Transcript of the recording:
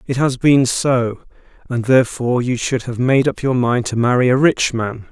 It has been so, and therefore you should have made up your mind to marry a rich man.